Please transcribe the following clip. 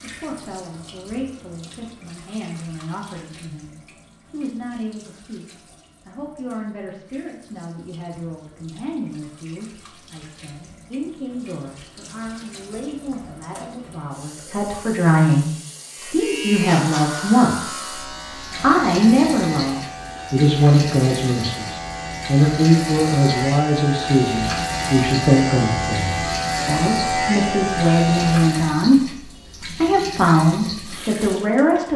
The poor fellow gratefully kissed my hand when I offered it to him. He was not able to speak. I hope you are in better spirits now that you have your old companion with you, I said. In came Doris, her arms laden with the lavender flowers cut for drying. Seems you have loved once. I never loved. It is one of God's ministers, and if we were as wise as Susan, we should thank God for it. As Mrs. Wagner went on, I have found that the rarest